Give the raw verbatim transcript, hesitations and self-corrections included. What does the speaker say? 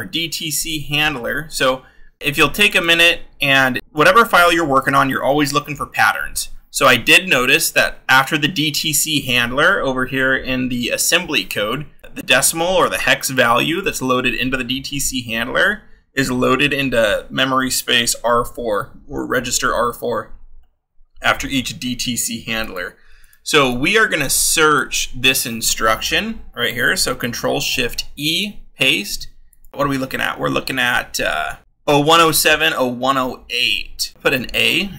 D T C handler. So if you'll take a minute and whatever file you're working on, you're always looking for patterns. So I did notice that after the D T C handler over here in the assembly code, the decimal or the hex value that's loaded into the D T C handler is loaded into memory space R four or register R four after each D T C handler. So we are going to search this instruction right here. So Control Shift E, paste. What are we looking at? We're looking at uh, oh one oh seven oh one oh eight. Put an A